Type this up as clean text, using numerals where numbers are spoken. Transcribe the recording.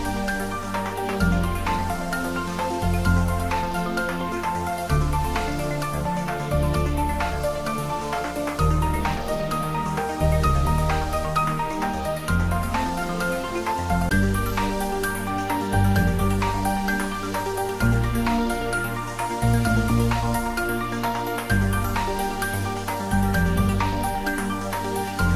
(no speech)